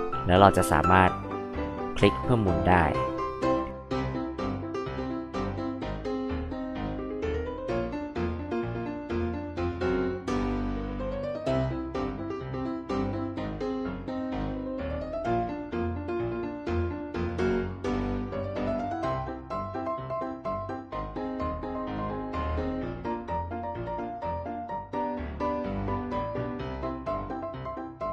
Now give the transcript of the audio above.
แล้วเราจะสามารถคลิกเพื่อหมุนได้